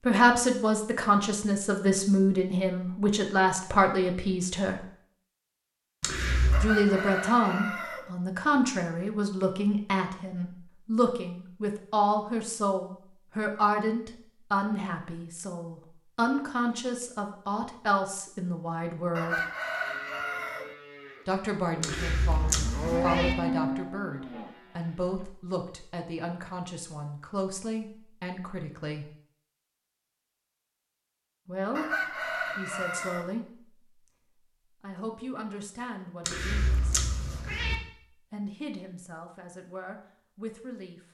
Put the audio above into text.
Perhaps it was the consciousness of this mood in him which at last partly appeased her. Julie Le Breton, on the contrary, was looking at him, looking with all her soul, her ardent, unhappy soul, unconscious of aught else in the wide world. Dr. Barton came forward, followed by Dr. Bird, and both looked at the unconscious one closely and critically. "Well," he said slowly, "I hope you understand what it means," and hid himself, as it were, with relief,